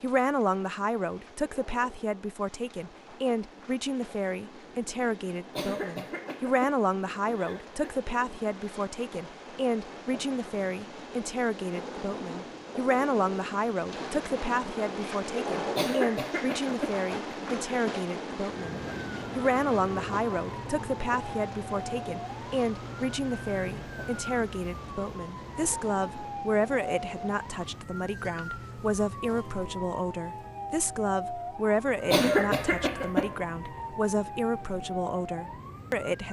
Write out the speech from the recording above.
He ran along the high road, took the path he had before taken, and, reaching the ferry, interrogated the boatman. He ran along the high road, took the path he had before taken, and, reaching the ferry, interrogated the boatman. He ran along the high road, took the path he had before taken, and, reaching the ferry, interrogated the boatman. He ran along the high road, took the path he had before taken, and, reaching the ferry, interrogated the boatman. This glove, wherever it had not touched the muddy ground, was of irreproachable odor. This glove, wherever it had not touched the muddy ground, was of irreproachable odor. It had